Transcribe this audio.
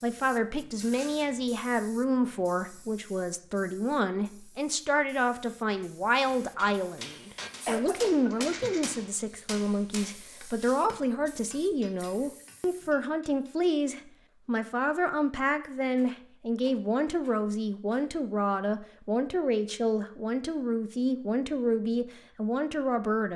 My father picked as many as he had room for, which was 31, and started off to find Wild Island. We're looking, said the 6 little monkeys, but they're awfully hard to see, you know. For hunting fleas, my father unpacked them and gave one to Rosie, one to Rhoda, one to Rachel, one to Ruthie, one to Ruby, and one to Roberta.